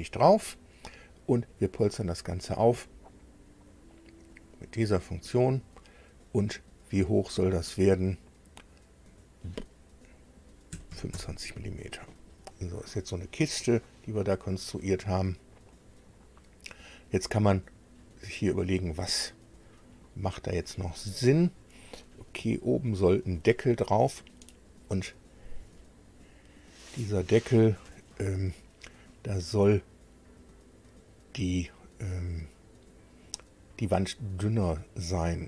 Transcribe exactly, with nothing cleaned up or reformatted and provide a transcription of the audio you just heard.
drauf und wir polstern das Ganze auf mit dieser Funktion. Und wie hoch soll das werden? fünfundzwanzig Millimeter. So, ist jetzt so eine Kiste, die wir da konstruiert haben. Jetzt kann man sich hier überlegen, was macht da jetzt noch Sinn. Okay, oben soll ein Deckel drauf und dieser Deckel, ähm, da soll die, ähm, die Wand dünner sein.